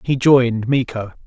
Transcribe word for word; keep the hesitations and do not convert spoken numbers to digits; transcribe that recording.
he joined Miko.